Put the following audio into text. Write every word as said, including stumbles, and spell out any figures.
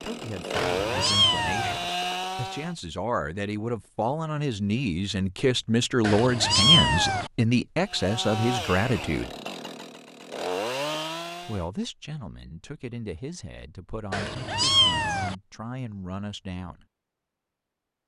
If he had followed his inclination, the chances are that he would have fallen on his knees and kissed Mister Lord's hands in the excess of his gratitude. Well, this gentleman took it into his head to put on and try and run us down.